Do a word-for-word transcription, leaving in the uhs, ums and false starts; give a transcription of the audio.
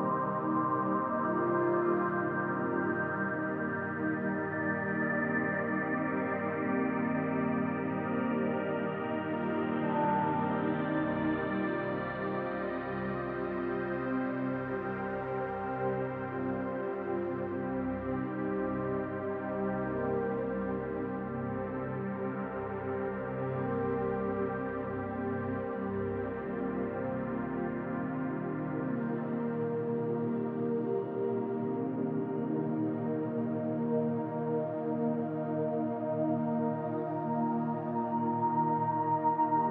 (no speech)